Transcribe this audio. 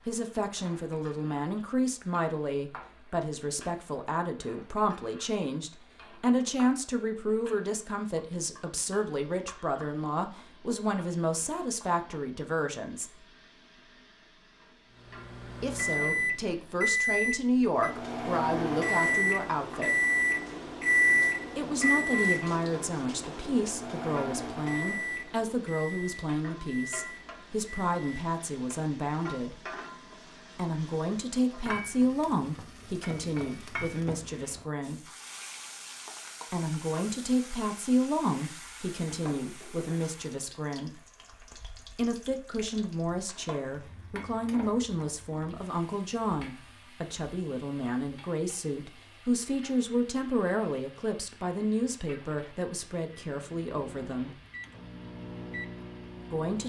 His affection for the little man increased mightily, but his respectful attitude promptly changed, and a chance to reprove or discomfit his absurdly rich brother-in-law was one of his most satisfactory diversions. If so, take first train to New York, where I will look after your outfit. It was not that he admired so much the piece the girl was playing as the girl who was playing the piece. His pride in Patsy was unbounded. "And I'm going to take Patsy along," he continued with a mischievous grin. "And I'm going to take Patsy along," he continued with a mischievous grin. In a thick-cushioned Morris chair reclined the motionless form of Uncle John, a chubby little man in a gray suit, whose features were temporarily eclipsed by the newspaper that was spread carefully over them. "Going to